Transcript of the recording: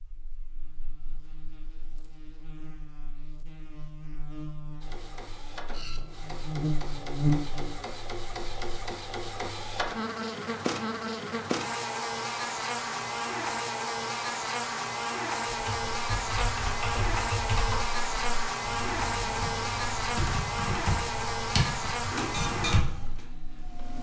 (no speech)